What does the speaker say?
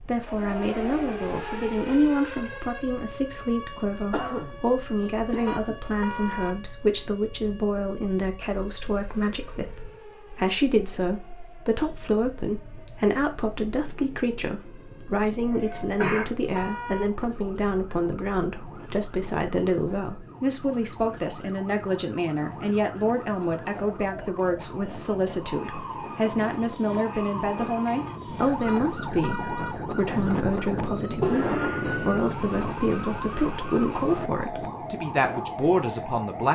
Therefore I made another rule, forbidding anyone from plucking a 6-leaved clover, or from gathering other plants and herbs which the witches boil in their kettles to work magic with. As she did so, the top flew open, and out popped a dusky creature, rising its length into the air and then plumping down upon the ground just beside the little girl. Miss Woodley spoke this in a negligent manner, and yet Lord Elmwood echoed back the words with solicitude. "Has not Miss Milner been in bed the whole night?" "Oh, there must be," returned Ojo positively, "or else the recipe of Dr. Pilt wouldn't call for it." "To be that which borders upon the